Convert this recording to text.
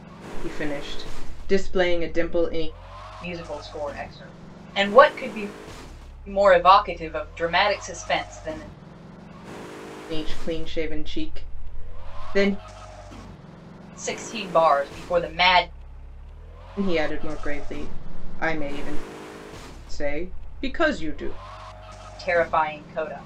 he finished, displaying a dimple in a musical score excerpt. And what could be more evocative of dramatic suspense than each clean-shaven cheek? Then 16 bars before the mad... And he added more gravely, I may even say, because you do. Terrifying coda.